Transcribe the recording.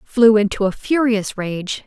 flew into a furious rage.